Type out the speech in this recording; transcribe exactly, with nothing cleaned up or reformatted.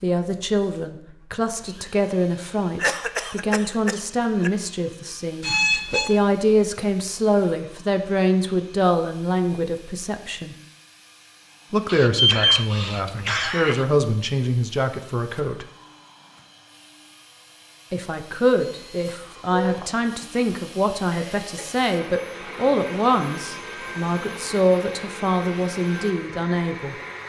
The other children, clustered together in affright, began to understand the mystery of the scene, but the ideas came slowly, for their brains were dull and languid of perception. "Look there," said Maximilian, laughing. "There is her husband changing his jacket for a coat." If I could, if I had time to think of what I had better say, but all at once Margaret saw that her father was indeed unable.